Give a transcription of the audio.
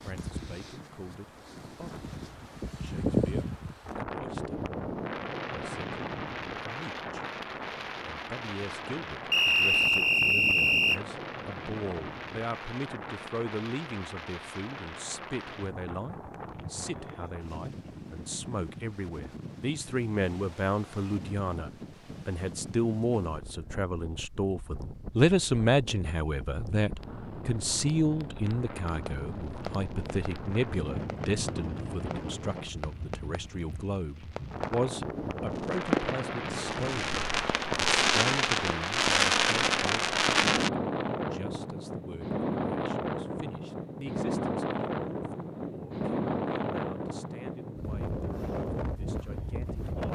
Francis Bacon called it fun. Shakespeare, oyster, Seneca, meat, and W.S. Gilbert addresses it familiarly as a ball. They are permitted to throw the leavings of their food and spit where they like, sit how they like, and smoke everywhere. These 3 men were bound for Ludhiana and had still more nights of travel in store for them. Let us imagine, however, that concealed in the cargo of hypothetic nebula destined for the construction of the terrestrial globe was a protoplasmic skeleton just as the work of creation was finished. The existence of an awful war cannot be allowed to stand in the way of this gigantic